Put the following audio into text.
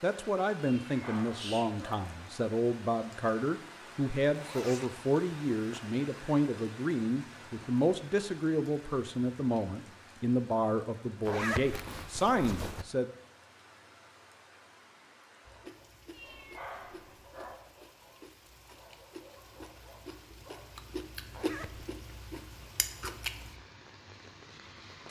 That's what I've been thinking this long time, said old Bob Carter, who had for over 40 years made a point of agreeing with the most disagreeable person at the moment in the bar of the Bull and Gate. Signed, said...